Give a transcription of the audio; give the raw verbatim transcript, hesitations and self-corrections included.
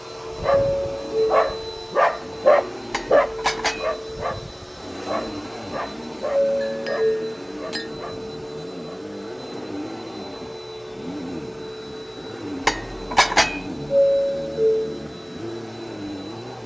(no speech)